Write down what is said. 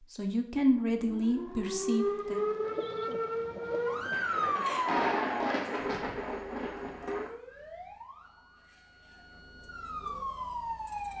so you can readily perceive them.